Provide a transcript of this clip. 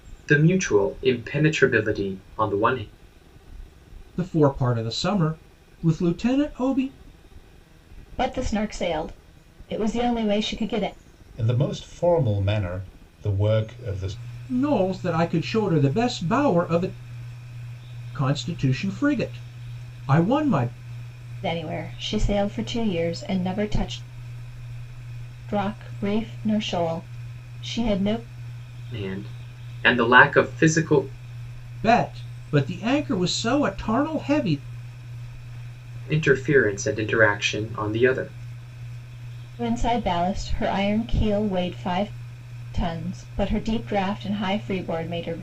The mutual impenetrability on the one hand. The forepart of the summer, with Lieutenant Obi. But the Snark sailed. It was the only way she could get it. In the most formal manner, the work of the knows that I could shoulder the best bower of the Constitution frigate. I won my anywhere. She sailed for 2 years and never touched rock, reef, nor shoal. She had no and the lack of physical bet, but the anchor was so eternal heavy. Interference and interaction on the other. Inside ballast, her iron keel weighed 5 tons, but her deep draft and high freeboard made her